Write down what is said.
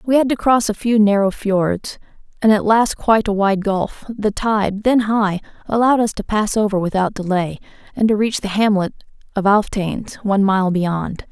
We had to cross a few narrow fjords, and at last quite a wide gulf. The tide, then high, allowed us to pass over without delay, and to reach the hamlet of Alftanes 1 mile beyond.